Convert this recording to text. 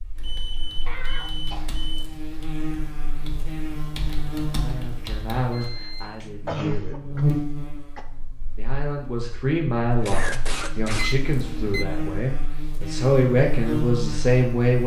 After an hour, I didn't hear it. The island was 3 miles long. Young chickens flew that way, and so he reckoned it was the same way